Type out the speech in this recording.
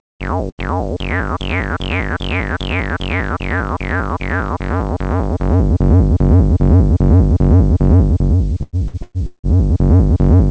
(no speech)